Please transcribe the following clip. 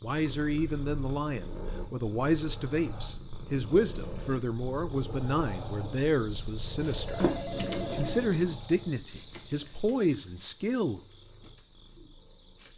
wiser even than the lion, or the wisest of apes. His wisdom, furthermore, was benign where theirs was sinister. Consider his dignity, his poise and skill.